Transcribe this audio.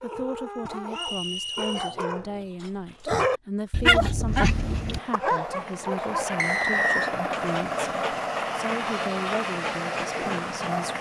The thought of what he had promised haunted him day and night, and the fear that something would happen to his little son tortured him nights. So he very readily gave his promise on his